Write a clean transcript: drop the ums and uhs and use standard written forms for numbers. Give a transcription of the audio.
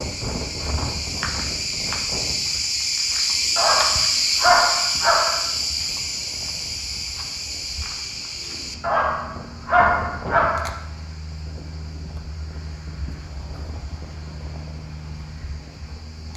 (no speech)